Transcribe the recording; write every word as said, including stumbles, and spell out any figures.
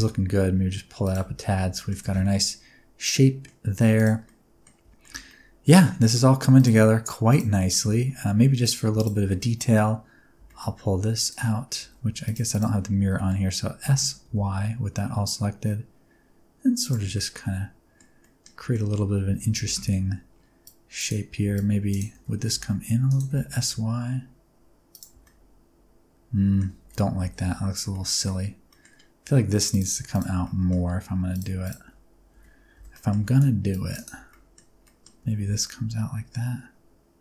looking good. Maybe just pull it up a tad so we've got a nice shape there. Yeah, this is all coming together quite nicely. Uh, maybe just for a little bit of a detail, I'll pull this out, which I guess I don't have the mirror on here. So S Y with that all selected, and sort of just kind of create a little bit of an interesting shape here. Maybe would this come in a little bit? S Y. Hmm, don't like that. That looks a little silly. I feel like this needs to come out more if I'm going to do it. If I'm going to do it, maybe this comes out like that.